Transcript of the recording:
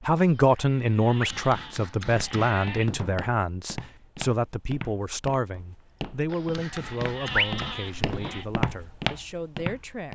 Having gotten enormous tracts of the best land into their hands, so that the people were starving, they were willing to throw a bone occasionally to the latter. This showed their trick